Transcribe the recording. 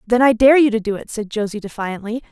Then I dare you to do it, said Josie defiantly.